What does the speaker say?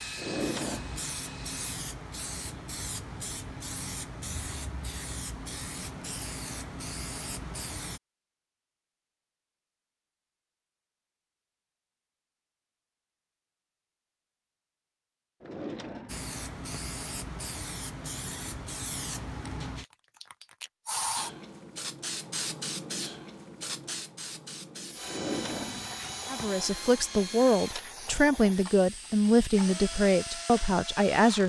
Avarice afflicts the world, trampling the good and lifting the depraved. Pouch I azure